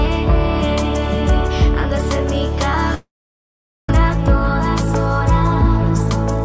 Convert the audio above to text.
(no speech)